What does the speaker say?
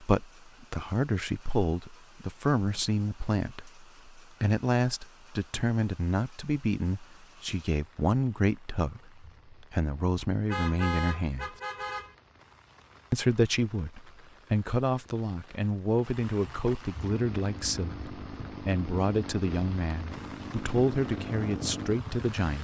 But the harder she pulled, the firmer seemed the plant, and at last, determined not to be beaten, she gave one great tug, and the rosemary remained in her hands. She answered that she would, and cut off the lock and wove it into a coat that glittered like silk, and brought it to the young man, who told her to carry it straight to the giant.